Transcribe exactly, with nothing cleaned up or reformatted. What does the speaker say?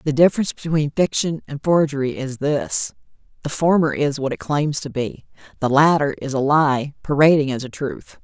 The difference between fiction and forgery is this. The former is what it claims to be. The latter is a lie parading as a truth.